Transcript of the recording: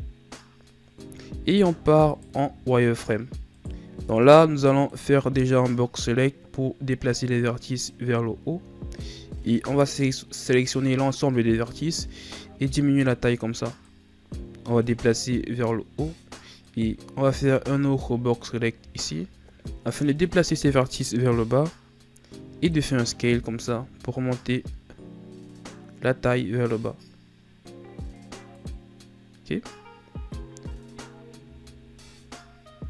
Et on part en wireframe. Donc là, nous allons faire déjà un box select pour déplacer les vertices vers le haut. Et on va sélectionner l'ensemble des vertices et diminuer la taille comme ça. On va déplacer vers le haut. Et on va faire un autre box select ici, afin de déplacer ces vertices vers le bas. Et de faire un scale comme ça pour remonter la taille vers le bas. Ok.